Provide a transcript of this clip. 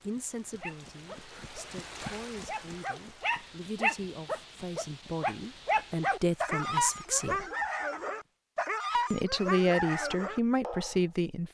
insensibility, stertorous breathing, lividity of face and body, and death from asphyxia. In Italy at Easter, he might perceive the